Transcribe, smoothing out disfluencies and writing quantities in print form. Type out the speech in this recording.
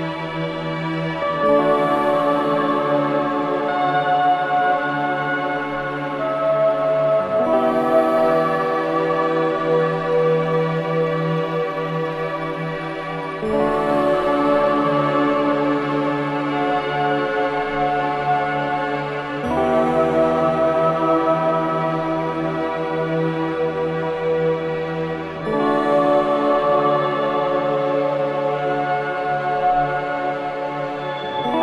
(no speech)